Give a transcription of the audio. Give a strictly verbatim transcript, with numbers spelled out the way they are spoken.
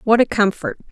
What a comfort.